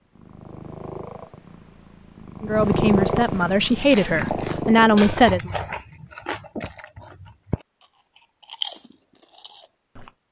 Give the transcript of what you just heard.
The girl became her stepmother, she hated her, and not only said as much.